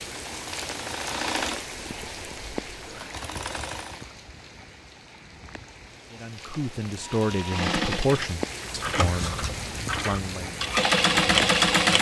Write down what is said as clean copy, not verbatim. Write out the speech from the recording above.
Uncouth and distorted in its proportions, its form, flung like